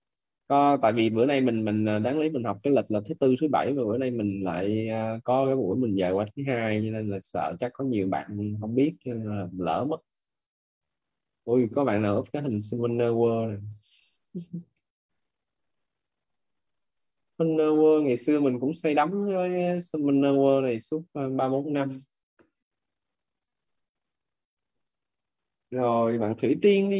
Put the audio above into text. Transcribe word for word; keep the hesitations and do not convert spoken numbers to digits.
Có, tại vì bữa nay mình mình à, đáng lý mình học cái lịch là thứ tư thứ bảy, mà bữa nay mình lại à, có cái buổi mình dời qua thứ hai, cho nên là sợ chắc có nhiều bạn không biết, cho nên là lỡ mất. Ui, có bạn nào up cái hình Wonder World này. Wonder World ngày xưa mình cũng say đắm với Wonder World này suốt ba bốn năm. Rồi bạn Thủy Tiên đi